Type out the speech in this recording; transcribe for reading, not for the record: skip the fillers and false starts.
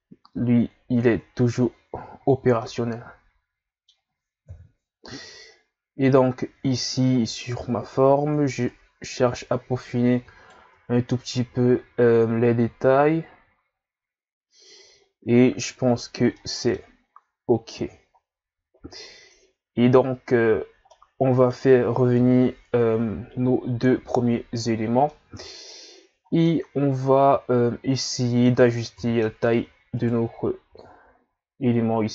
lui, il est toujours opérationnel. Et donc ici sur ma forme, je cherche à peaufiner un tout petit peu les détails et je pense que c'est ok. Et donc on va faire revenir nos deux premiers éléments et on va essayer d'ajuster la taille de notre élément ici.